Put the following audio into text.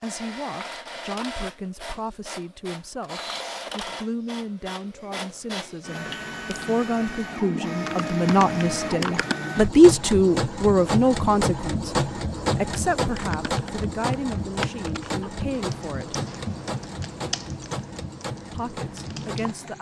As he walked, John Perkins prophesied to himself, with gloomy and downtrodden cynicism, the foregone conclusion of the monotonous day. But these two were of no consequence, except perhaps for the guiding of the machine and the paying for it. Pockets, against the